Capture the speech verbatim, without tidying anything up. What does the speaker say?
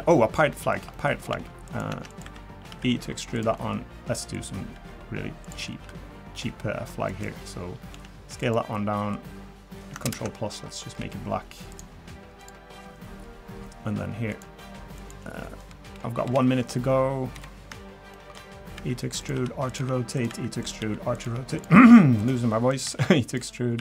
Oh, a pirate flag, pirate flag. Uh, E to extrude that on. Let's do some really cheap, cheap uh, flag here. So scale that one down. Control plus, let's just make it black. And then here, uh, I've got one minute to go. E to extrude, R to rotate, E to extrude, R to rotate. Losing my voice. E to extrude.